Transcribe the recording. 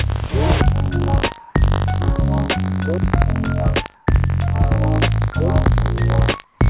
(no speech)